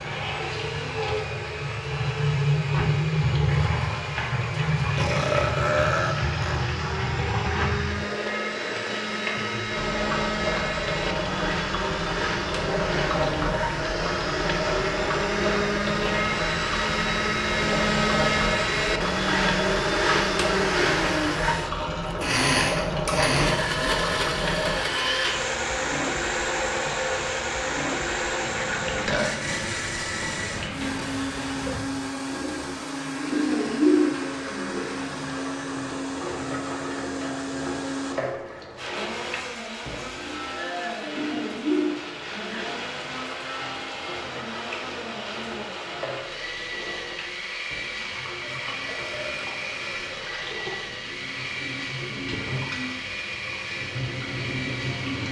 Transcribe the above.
(no speech)